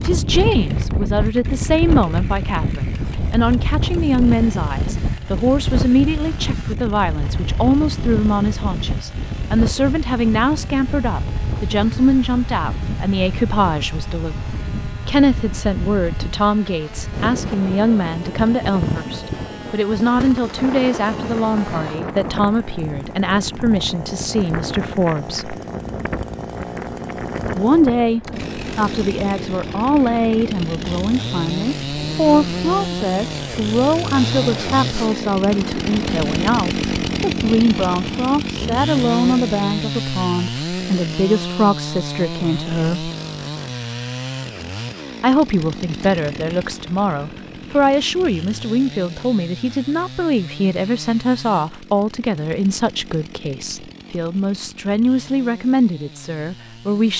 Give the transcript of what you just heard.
"'Tis James!" was uttered at the same moment by Katherine; and on catching the young men's eyes, the horse was immediately checked with a violence which almost threw him on his haunches, and the servant having now scampered up, the gentlemen jumped out, and the equipage was delivered. Kenneth had sent word to Tom Gates, asking the young man to come to Elmhurst, but it was not until 2 days after the lawn party that Tom appeared and asked permission to see Mr. Forbes. One day, after the eggs were all laid and were growing finely, for rose eggs grow until the tadpoles are ready to eat their way out, the green-brown frog sat alone on the bank of the pond, and the biggest frog's sister came to her. "I hope you will think better of their looks tomorrow, for I assure you Mr. Wingfield told me that he did not believe he had ever sent us off altogether in such good case. Wingfield most strenuously recommended it, sir, or we